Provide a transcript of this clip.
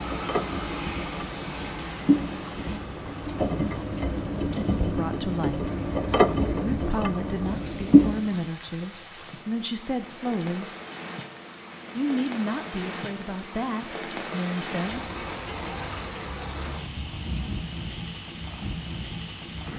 brought to light. Ruth Powlett did not speak for a minute or two, and then she said slowly, "You need not be afraid about that," Mary said.